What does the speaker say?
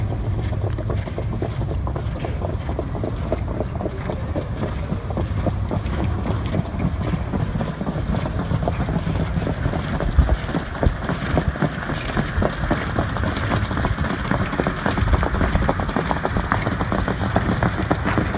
(no speech)